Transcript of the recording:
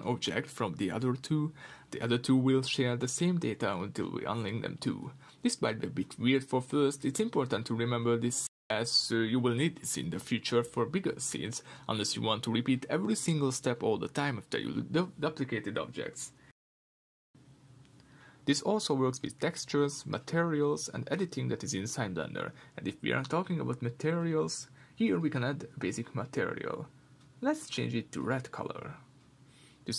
object from the other two will share the same data until we unlink them too. This might be a bit weird for first. It's important to remember this, as you will need this in the future for bigger scenes, unless you want to repeat every single step all the time after you duplicated objects. This also works with textures, materials, and editing that is inside Blender. And if we are talking about materials, here we can add a basic material. Let's change it to red color. To